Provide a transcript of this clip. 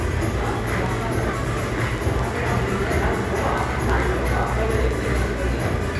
(no speech)